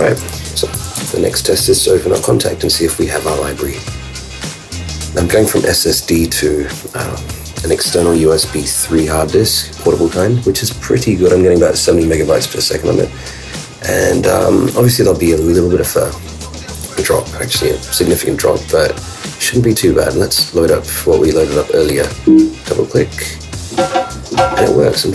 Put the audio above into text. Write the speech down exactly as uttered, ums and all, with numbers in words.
Right, so the next test is to open our contact and see if we have our library. I'm going from S S D to um, an external U S B three hard disk, portable kind, which is pretty good. I'm getting about seventy megabytes per second on it. And um, obviously there'll be a little bit of a, a drop, actually a significant drop, but shouldn't be too bad. Let's load up what we loaded up earlier. Double click, and it works.